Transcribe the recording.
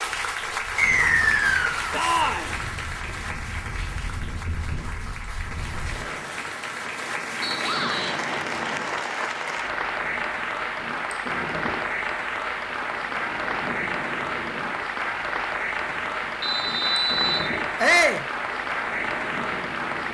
Hey!